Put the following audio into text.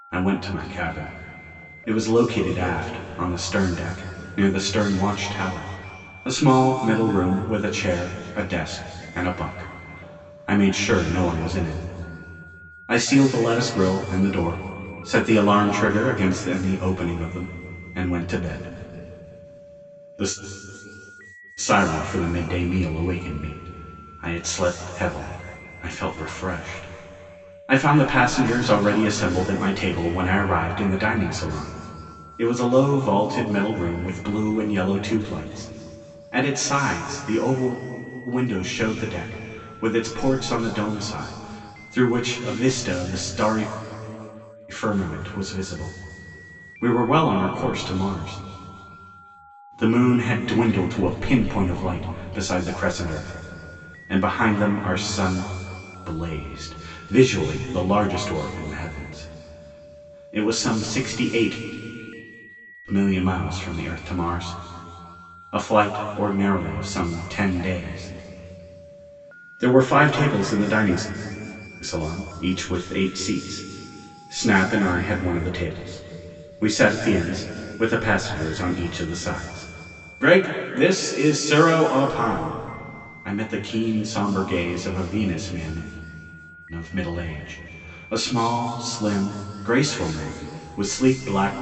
I went to my cabin. It was located aft, on the stern deck, near the stern watch tower. A small metal room with a chair, a desk, and a bunk. I made sure no one was in it. I sealed the lattice grill and the door, set the alarm trigger against any opening of them, and went to bed. The siren for the midday meal awakened me. I had slept heavily. I felt refreshed. I found the passengers already assembled at my table when I arrived in the dining salon. It was a low vaulted metal room with blue and yellow tube lights. At its sides, the oval windows showed the deck, with its ports on the dome side, through which a vista of the starry firmament was visible. We were well on our course to Mars. The moon had dwindled to a pinpoint of light beside the crescent Earth, and behind them our sun blazed, visually the largest orb in the heavens. It was some 68 million miles from the Earth to Mars, a flight ordinarily of some 10 days. There were 5 tables in the dining salon, each with 8 seats. Snap and I had one of the tables. We sat at the ends, with the passengers on each of the sides. "Greg, this is Suro Alpan." I met the keen, somber gaze of a Venus man of middle age. A small, slim, graceful man with sleek black